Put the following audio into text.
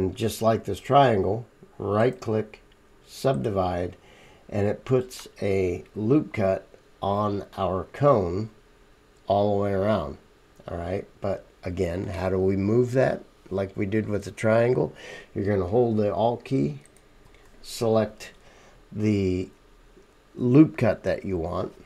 And just like this triangle, right-click, subdivide, and it puts a loop cut on our cone all the way around. All right, but again, how do we move that? Like we did with the triangle, you're going to hold the Alt key, select the loop cut that you want,